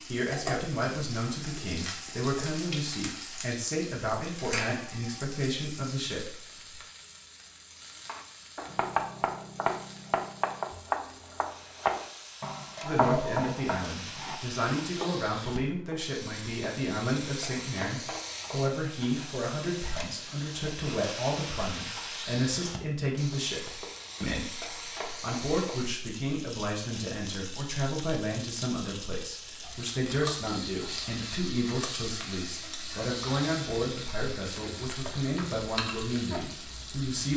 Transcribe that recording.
Here, as Captain White was known to the king, they were kindly received, and stayed about a fortnight in expectation of the ship. To the north end of the island, designing to go around, believing their ship might be at the island of St. Mary. However, he, for 100 pounds, undertook to wet all the primer, and assist in taking the ship, men, on board which the king obliged them to enter, or travel by land to some other place, which they durst not do, and of two evils chose the least, that of going on board the pirate vessel, which was commanded by one William Reed, who received